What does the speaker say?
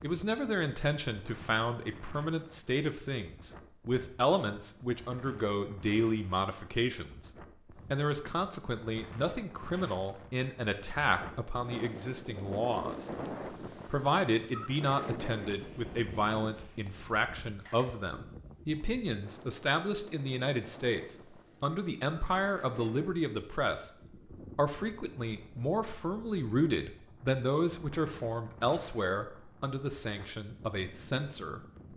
It was never their intention to found a permanent state of things, with elements which undergo daily modifications, and there is consequently nothing criminal in an attack upon the existing laws, provided it be not attended with a violent infraction of them. The opinions established in the United States, under the empire of the liberty of the press, are frequently more firmly rooted than those which are formed elsewhere under the sanction of a censor.